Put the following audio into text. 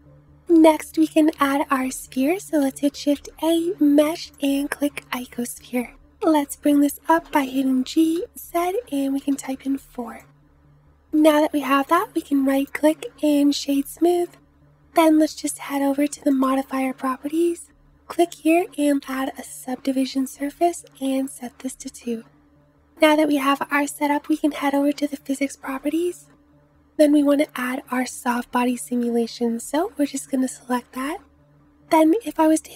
Next, we can add our sphere, so let's hit Shift A, Mesh, and click Icosphere. Let's bring this up by hitting G, Z, and we can type in 4. Now that we have that, we can right click and shade smooth. Then let's just head over to the modifier properties. Click here and add a subdivision surface and set this to 2. Now that we have our setup, we can head over to the physics properties. Then we want to add our soft body simulation, so we're just going to select that. Then if I was to